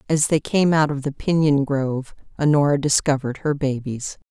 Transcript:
As they came out of the pinyon grove, Honora discovered her babies.